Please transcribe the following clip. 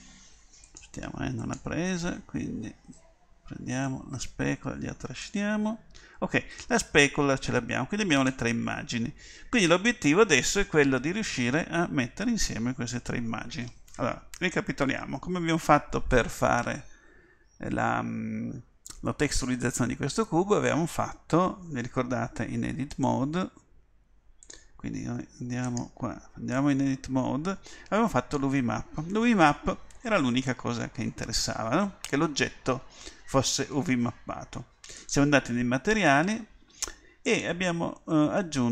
Non l'ha presa, quindi prendiamo la specola, li attrasciniamo. Ok, la specola ce l'abbiamo, quindi abbiamo le 3 immagini. Quindi l'obiettivo adesso è quello di riuscire a mettere insieme queste 3 immagini. Allora, ricapitoliamo come abbiamo fatto per fare la texturizzazione di questo cubo. Avevamo fatto, vi ricordate, in edit mode. Quindi noi andiamo qua, andiamo in edit mode, avevamo fatto l'UV map. L'UV map era l'unica cosa che interessava, no? Che l'oggetto fosse UV mappato. Siamo andati nei materiali e abbiamo aggiunto